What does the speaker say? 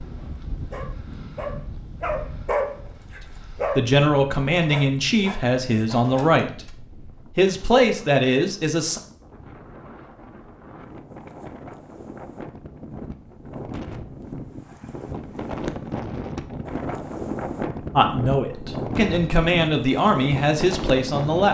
The general commanding-in-chief has his on the right. His place, that is a... know it. Second in command of the army has his place on the left.